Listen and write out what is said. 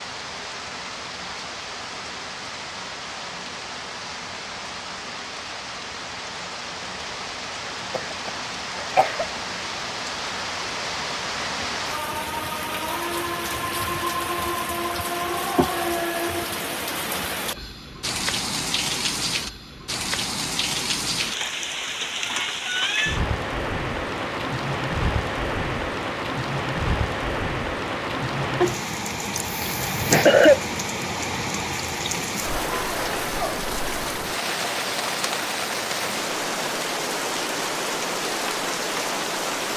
(no speech)